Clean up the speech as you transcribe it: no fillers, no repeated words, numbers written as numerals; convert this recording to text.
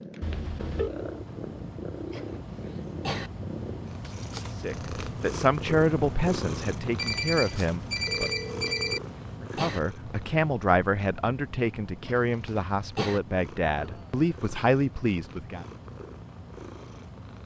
sick, that some charitable peasants had taken care of him, but to recover, a camel driver had undertaken to carry him to the hospital at Baghdad. The Caliph was highly pleased with Ghanim's